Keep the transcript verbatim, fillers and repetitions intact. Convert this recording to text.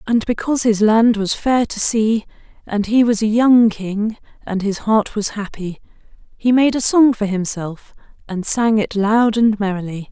And because his land was fair to see, and he was a young king, and his heart was happy, he made a song for himself, and sang it loud and merrily.